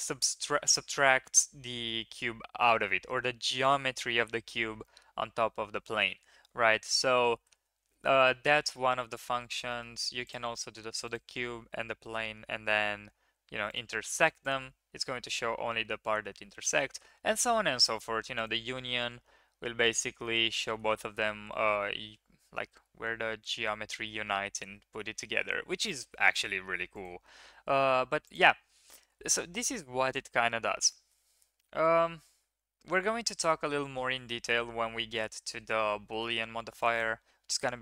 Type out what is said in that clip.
subtracts the cube out of it, or the geometry of the cube on top of the plane, right? So that's one of the functions. You can also do so the cube and the plane, and then intersect them. It's going to show only the part that intersects, and so on and so forth. The union will basically show both of them, like where the geometry unites and put it together, which is actually really cool. But yeah, so this is what it kind of does. We're going to talk a little more in detail when we get to the Boolean modifier. It's going to